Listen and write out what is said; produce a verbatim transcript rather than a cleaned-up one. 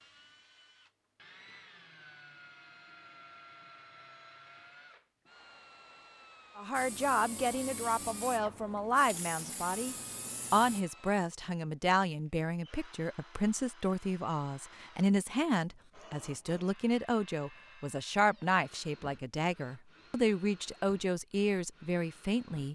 A hard job getting a drop of oil from a live man's body. On his breast hung a medallion bearing a picture of Princess Dorothy of Oz, and in his hand, as he stood looking at Ojo, was a sharp knife shaped like a dagger. They reached Ojo's ears very faintly,